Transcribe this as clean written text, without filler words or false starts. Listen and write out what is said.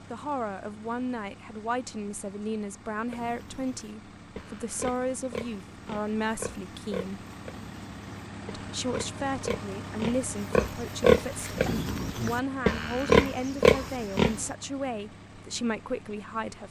The horror of one night had whitened Miss Evelina's brown hair at 20, but the sorrows of youth are unmercifully keen. She watched furtively and listened for approaching footsteps, one hand holding the end of her veil in such a way that she might quickly hide her